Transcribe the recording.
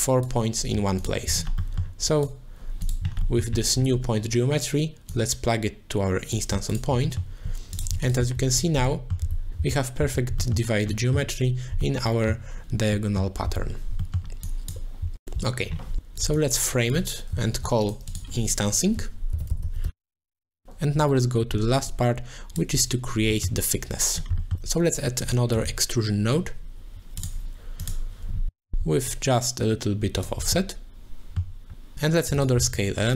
4 points in one place. So with this new point geometry, let's plug it to our instance on point. And as you can see now, we have perfect divide geometry in our diagonal pattern. Okay, so let's frame it and call instancing. And now let's go to the last part, which is to create the thickness. So let's add another extrusion node with just a little bit of offset. And let's another scale element.